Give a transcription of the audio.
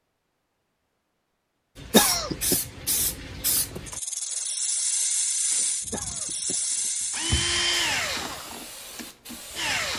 (no speech)